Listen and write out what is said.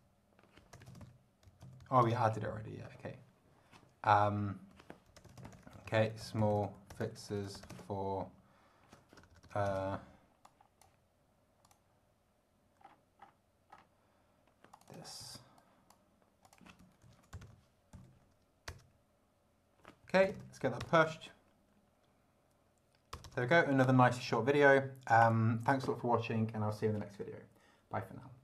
Oh, we added it already, yeah, okay. Okay, small fixes for this. Okay, let's get that pushed. There we go, another nice short video. Thanks a lot for watching, and I'll see you in the next video. Bye for now.